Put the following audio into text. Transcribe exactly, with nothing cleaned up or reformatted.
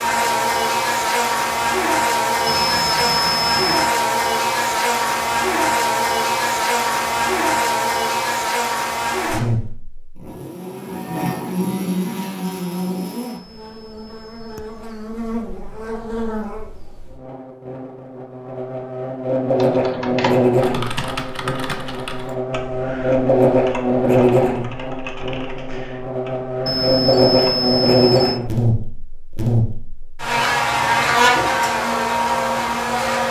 (no speech)